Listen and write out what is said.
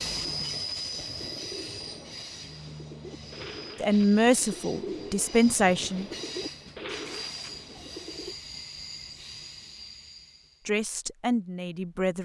and merciful dispensation. Stressed and needy brethren.